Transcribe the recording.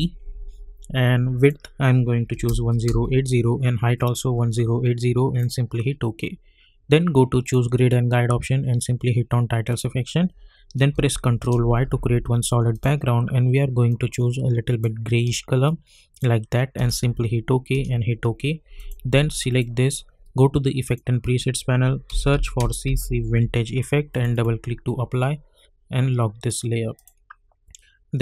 and width I'm going to choose 1080 and height also 1080 and simply hit OK. Then go to choose grid and guide option and simply hit on title section. Then press Ctrl Y to create one solid background, and we are going to choose a little bit grayish color like that and simply hit OK and hit OK. Then select this, go to the effect and presets panel, search for CC vintage effect and double click to apply and lock this layer.